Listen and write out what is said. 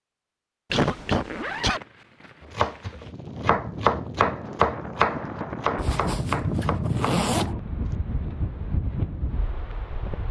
(no speech)